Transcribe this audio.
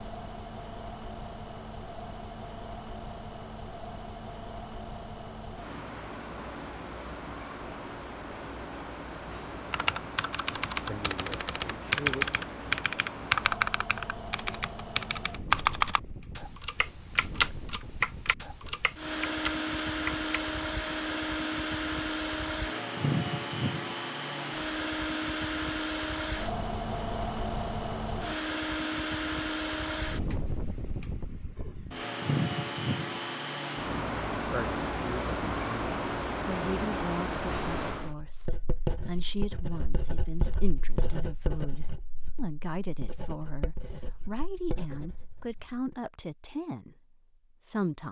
And she at once evinced interest in her food. Ellen guided it for her. Raggedy Ann could count up to 10. Sometimes